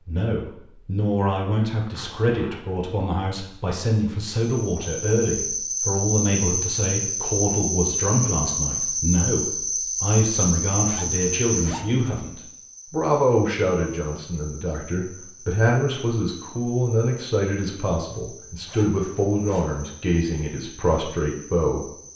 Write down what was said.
"No, nor I won't have discredit brought upon the house by sending for soda water early, for all the neighbourhood to say Caudle was drunk last night. No, I've some regard for the dear children if you haven't." "Bravo!" shouted Johnson and the doctor. But Hatteras was as cool and unexcited as possible, and stood with folded arms gazing at his prostrate foe.